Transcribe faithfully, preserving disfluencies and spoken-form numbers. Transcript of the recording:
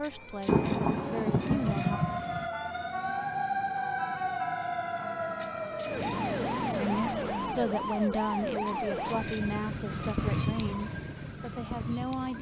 first place, very few know how so that when done it will be a fluffy mass of separate grains, but they have no idea